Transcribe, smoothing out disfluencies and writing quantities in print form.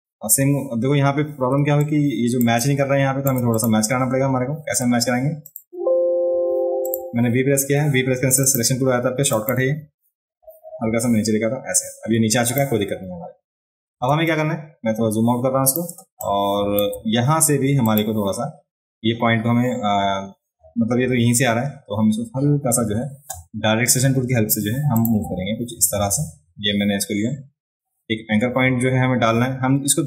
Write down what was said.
Same देखो यहाँ पे प्रॉब्लम क्या हुई कि ये जो मैच नहीं कर रहा है यहाँ पे, तो हमें थोड़ा सा मैच कराना पड़ेगा हमारे को। कैसे मैच कराएंगे, मैंने वी प्रेस किया है, वी प्रेस करने से सिलेक्शन टूल आया था, आपका शॉर्टकट है ये, हल्का सा नीचे लिखा था ऐसे। अब ये नीचे आ चुका है, कोई दिक्कत नहीं है हमारे। अब हमें क्या करना है, मैं थोड़ा जूम आउट कर रहा हूँ इसको, और यहाँ से भी हमारे को थोड़ा सा ये पॉइंट को हमें मतलब ये तो यहीं से आ रहा है, तो हम इसको हल्का सा जो है डायरेक्ट सिलेक्शन टूल की हेल्प से जो है हम मूव करेंगे कुछ इस तरह से। ये मैंने इसको लिया, एक एंकर पॉइंट जो है हमें डालना है, हम इसको